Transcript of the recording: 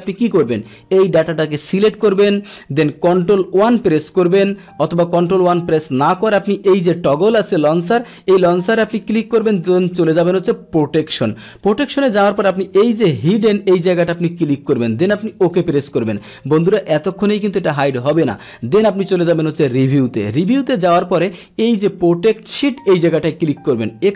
আপনি কি করবেন, এই ডাটাটাকে সিলেক্ট করবেন, দেন Ctrl+1 প্রেস করবেন, অথবা Ctrl+1 প্রেস না করে আপনি এই যে টগল আছে লঞ্চার, এই লঞ্চারে আপনি ক্লিক করবেন, দেন চলে যাবেন হচ্ছে প্রোটেকশনে যাওয়ার পর আপনি এই যে হিডেন এই জায়গাটা আপনি ক্লিক করবেন, দেন আপনি ওকে প্রেস করবেন। বন্ধুরা এতক্ষণেই কিন্তু এটা হাইড হবে না। দেন আপনি চলে যাবেন হচ্ছে রিভিউতে যাওয়ার পরে এই যে প্রোটেক্ট শিট এই জায়গাটায় ক্লিক করবেন।